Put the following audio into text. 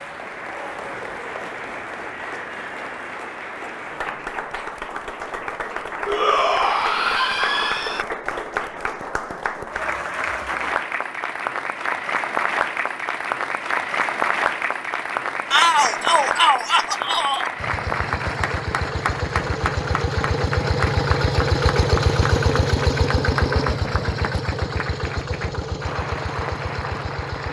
(no speech)